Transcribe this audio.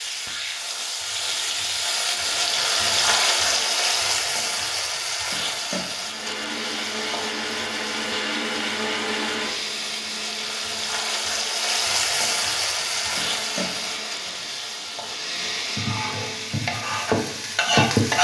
(no speech)